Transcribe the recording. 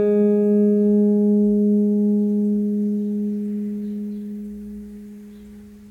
(no speech)